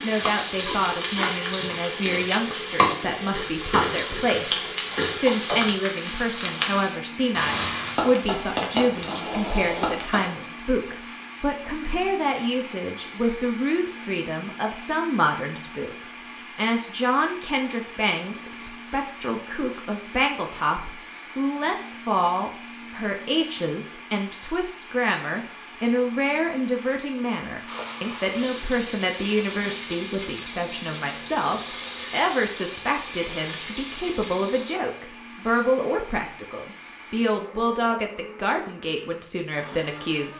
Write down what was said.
No doubt they thought of men and women as mere youngsters that must be taught their place, since any living person, however senile, would be thought juvenile compared with a timeless spook. But compare that usage with the rude freedom of some modern spooks, as John Kendrick Bangs' spectral kook of Bangletop, who lets fall her H's and twists grammar in a rare and diverting manner. I think that no person at the university, with the exception of myself, ever suspected him to be capable of a joke, verbal or practical. The old bulldog at the garden gate would sooner have been accused.